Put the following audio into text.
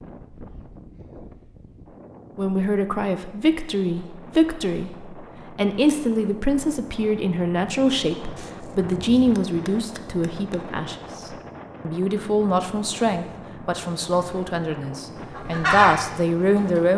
when we heard a cry of "Victory! Victory!" and instantly the princess appeared in her natural shape, but the genie was reduced to a heap of ashes. Beautiful not from strength, but from slothful tenderness, and thus they ruined their own